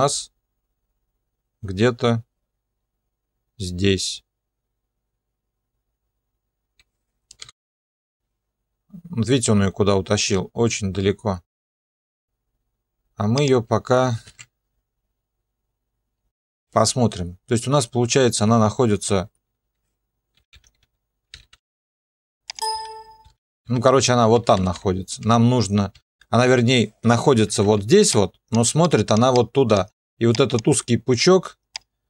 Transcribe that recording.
нас где-то здесь. Вот видите, он ее куда утащил? Очень далеко. А мы ее пока посмотрим. То есть у нас получается, она находится... Ну, короче, она вот там находится. Нам нужно... Она, вернее, находится вот здесь вот, но смотрит она вот туда. И вот этот узкий пучок,